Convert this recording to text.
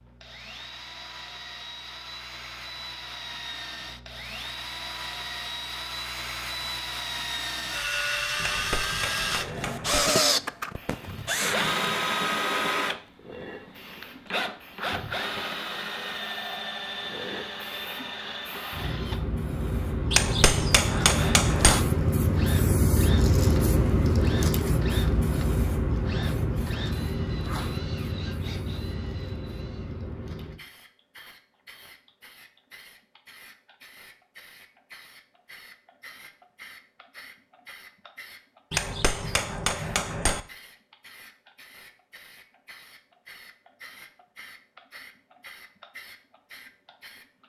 (no speech)